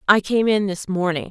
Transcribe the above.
I came in this morning